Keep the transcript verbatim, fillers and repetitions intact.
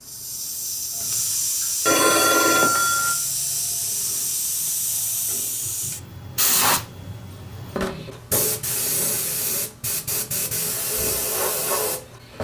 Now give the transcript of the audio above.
(no speech)